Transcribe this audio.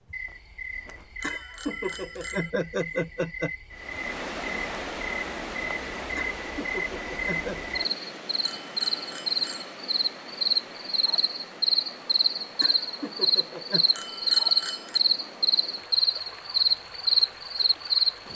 (no speech)